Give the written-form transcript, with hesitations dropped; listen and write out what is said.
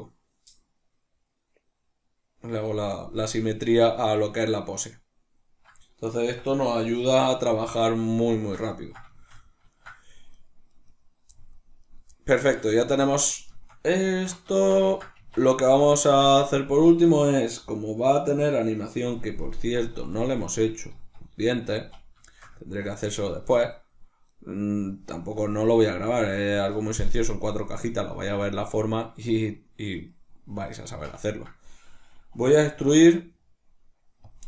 Le hago la simetría a lo que es la pose. Entonces esto nos ayuda a trabajar muy rápido. Perfecto, ya tenemos esto. Lo que vamos a hacer por último es, como va a tener animación, que por cierto no le hemos hecho dientes, tendré que hacérselo después. Tampoco no lo voy a grabar, es algo muy sencillo, son 4 cajitas, lo vais a ver la forma y vais a saber hacerlo. Voy a extruir